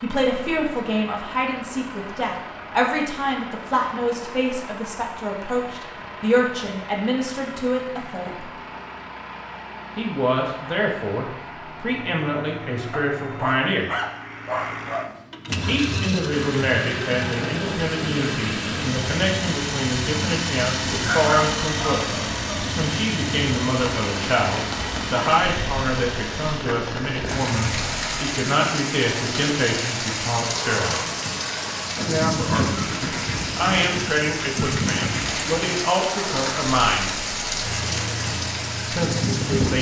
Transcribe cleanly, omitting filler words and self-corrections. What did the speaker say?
He played a fearful game of hide-and-seek with death. Every time that the flat-nosed face of the spectre approached, the urchin administered to it a fillip. He was, therefore, preeminently a spiritual pioneer. Each individual narrative has an independent unity in the connection between the different accounts which far influence us. When she became the mother of a child, the highest honor that could come to a Semitic woman, she could not resist the temptation to call it Sarah. Now, I am treading a quicksand, but it ought to come a mine. Since this is a